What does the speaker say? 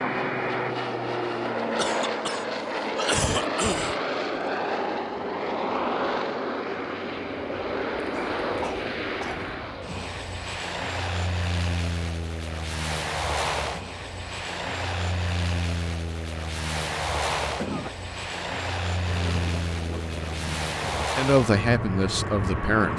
And of the happiness of the parent.